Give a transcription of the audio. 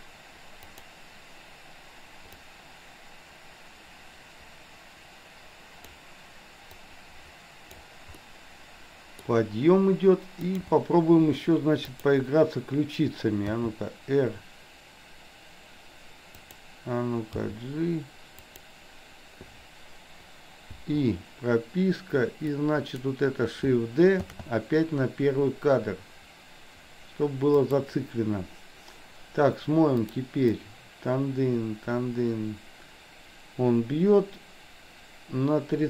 Подъем идет. И попробуем еще, значит, поиграться ключицами. А ну-ка, R. А ну-ка, G. И прописка. И, значит, вот это Shift-D. Опять на первый кадр. Чтобы было зациклено. Так, смоем теперь. Тандын. Он бьет на 30